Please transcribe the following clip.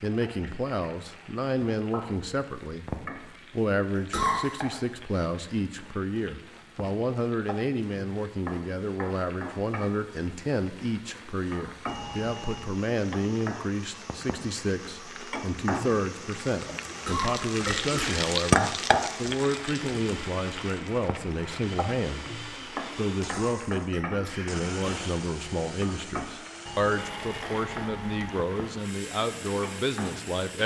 In making plows, 9 men working separately will average 66 plows each per year, while 180 men working together will average 110 each per year. The output per man being increased 66 2/3%. In popular discussion, however, the word frequently implies great wealth in a single hand, though this wealth may be invested in a large number of small industries. Large proportion of Negroes in the outdoor business life